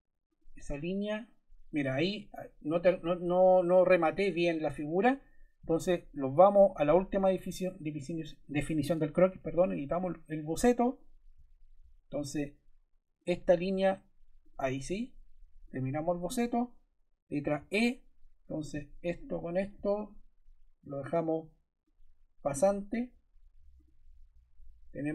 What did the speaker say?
esa línea, mira, ahí no rematé bien la figura, entonces los vamos a la última definición del croquis, perdón, editamos el boceto, entonces esta línea, ahí sí, terminamos el boceto, letra E, entonces esto con esto lo dejamos pasante,